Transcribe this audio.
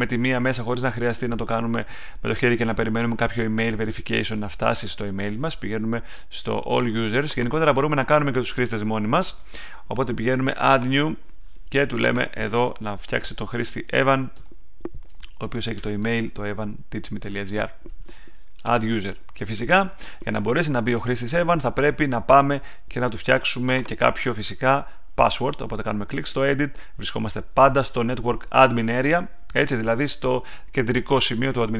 με τη μία μέσα, χωρίς να χρειαστεί να το κάνουμε με το χέρι και να περιμένουμε κάποιο email verification να φτάσει στο email μας. Πηγαίνουμε στο All Users. Γενικότερα μπορούμε να κάνουμε και τους χρήστες μόνοι μας. Οπότε πηγαίνουμε Add New και του λέμε εδώ να φτιάξει τον χρήστη Evan, ο οποίος έχει το email το evan.teachme.gr. Add User. Και φυσικά για να μπορέσει να μπει ο χρήστης Evan θα πρέπει να πάμε και να του φτιάξουμε και κάποιο φυσικά password. Οπότε κάνουμε κλικ στο Edit, βρισκόμαστε πάντα στο Network Admin Area, έτσι, δηλαδή στο κεντρικό σημείο του admin